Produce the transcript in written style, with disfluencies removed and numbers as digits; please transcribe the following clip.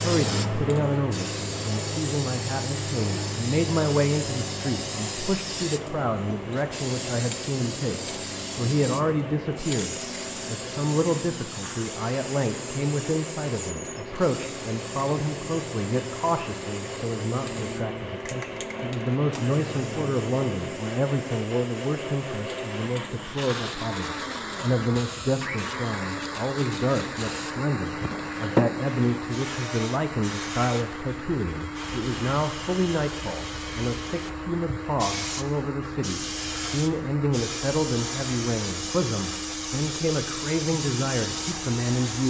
Hurriedly putting on an overcoat and seizing my hat and cane, I made my way into the street and pushed through the crowd in the direction which I had seen him take, for he had already disappeared. With some little difficulty I at length came within sight of him, approached, and followed him closely, yet cautiously, so as not to attract his attention. It was the most noisome quarter of London, where everything wore the worst impress of the most deplorable poverty, and of the most desperate crime. All was dark, yet splendid, of that ebony to which has been likened the style of Tertullian. It was now fully nightfall, and a thick humid fog hung over the city, soon ending in a settled and heavy rain. Bosom, then came a craving desire to keep the man in view.